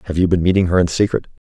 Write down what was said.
Have you been meeting her in secret?